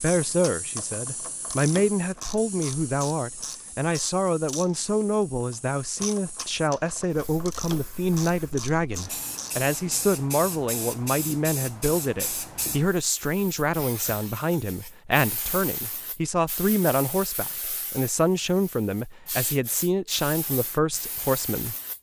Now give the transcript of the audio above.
"Fair sir," she said, "my maiden hath told me who thou art, and I sorrow that one so noble as thou seemeth shall essay to overcome the fiend knight of the dragon." And as he stood marveling what mighty men had builded it, he heard a strange rattling sound behind him, and, turning, he saw 3 men on horseback, and the sun shone from them as he had seen it shine from the first horseman.